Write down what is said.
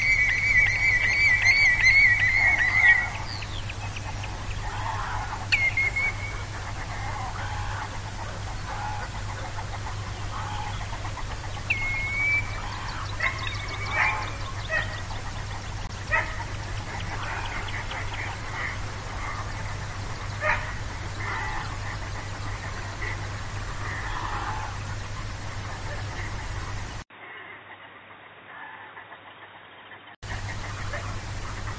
(no speech)